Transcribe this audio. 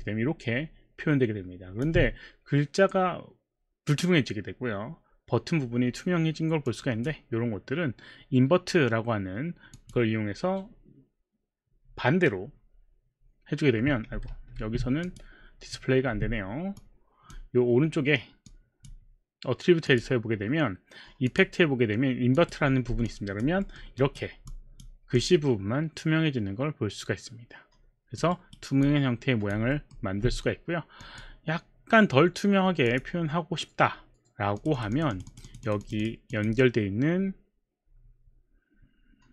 되면 이렇게 표현되게 됩니다. 그런데 글자가 불투명해지게 되고요. 버튼 부분이 투명해진 걸 볼 수가 있는데, 이런 것들은 인버트라고 하는 걸 이용해서 반대로 해주게 되면, 아이고, 여기서는 디스플레이가 안 되네요. 요 오른쪽에 어트리뷰트 에디터에 보게 되면, 이펙트에 보게 되면 인버트라는 부분이 있습니다. 그러면 이렇게 글씨 부분만 투명해지는 걸 볼 수가 있습니다. 그래서 투명한 형태의 모양을 만들 수가 있고요. 약간 덜 투명하게 표현하고 싶다 라고 하면, 여기 연결되어 있는